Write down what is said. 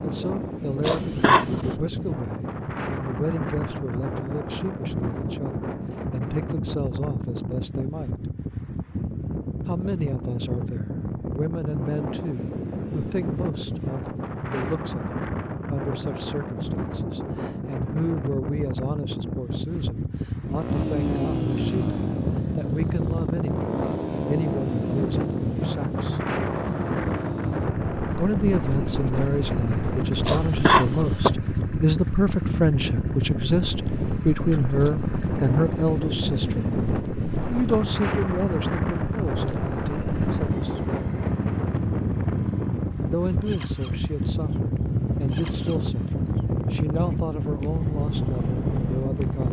But so Hilaire began to whisk away, and the wedding guests were left to look sheepishly at each other and pick themselves off as best they might. How many of us are there, women and men too, who think most of the looks of it under such circumstances, and who, were we as honest as poor Susan, ought to thank God as she did, that we can love anyone that lives in the other sex. One of the events in Mary's life which astonishes her most is the perfect friendship which exists between her and her eldest sister. "You don't seem to be others than composed, Auntie," said Mrs. Gray. Though in doing so she had suffered, and did still suffer, she now thought of her own lost lover and no other God.